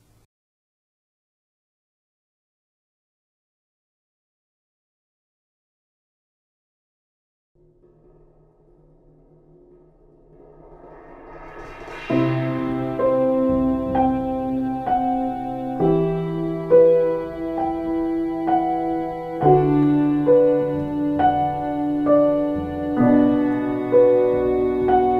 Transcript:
(no speech)